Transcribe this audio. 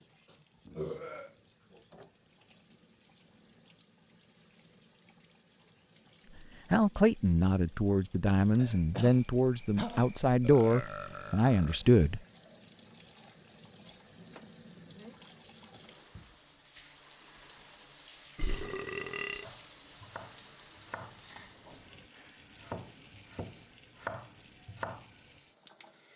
Hal Clayton nodded towards the diamonds and then towards the outside door, and I understood.